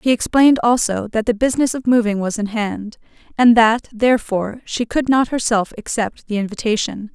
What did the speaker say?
He explained also that the business of moving was in hand, and that, therefore, she could not herself accept the invitation.